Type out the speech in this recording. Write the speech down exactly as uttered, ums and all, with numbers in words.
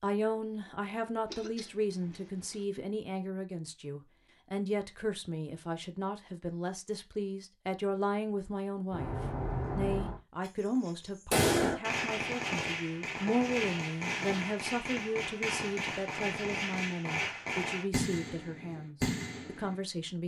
I own I have not the least reason to conceive any anger against you, and yet curse me if I should not have been less displeased at your lying with my own wife. Nay, I could almost have parted half my fortune to you more willingly than have suffered you to receive that trifle of my money which you received at her hands. The conversation began.